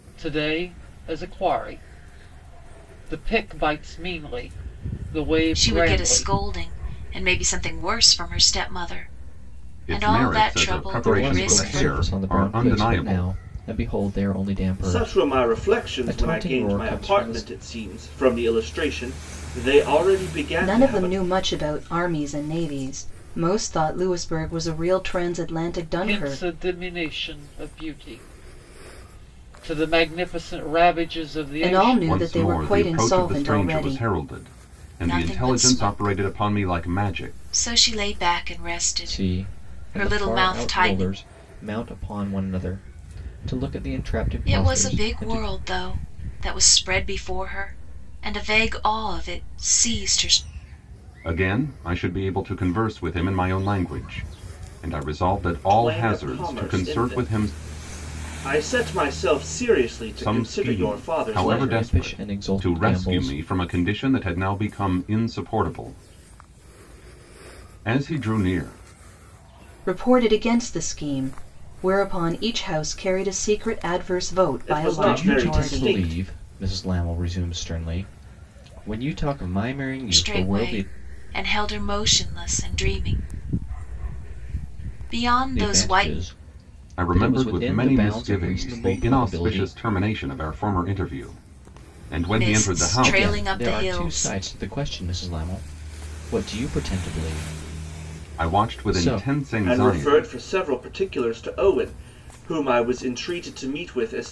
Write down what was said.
Today, as a quarry. The pick bites meanly, the wave She would get a scolding, and maybe something worse from her stepmother. And all that trouble, the risk are undeniable. Now, and behold, they are only damper. Such were my reflections when I came to my apartment, it seems, from the illustration. They already began None of them knew much about armies and navies. Most thought Louisburg was a real transatlantic Dunkirk. Hints of diminution of beauty. To the magnificent ravages of the ocean. And all knew that they were quite insolvent already. Was heralded, and the intelligence operated upon me like magic. So she lay back and rested. See, her little mouth tightened. Mount upon one another, to look at the entrapped imposters. It was a big world, though, that was spread before her, and a vague awe of it seized her. Again, I should be able to converse with him in my own language, and I resolved at all hazards to concert with him. I set myself seriously to consider your father's however desperate, to rescue me from a condition that had now become insupportable. As he drew near, reported against the scheme, whereupon each house carried a secret adverse vote by a large majority. Believe, Mrs. Lamel resumed sternly, when you talk of my marrying you for worldly... and held her motionless and dreaming. Beyond those white... I remembered with many misgivings the inauspicious termination of our former interview. And when he entered the house... trailing up the hills. There are two sides to the question, Mrs. Lamel. What do you pretend to believe? I watched with intense anxiety. And referred for several particulars to Owen, whom I was entreated to meet with as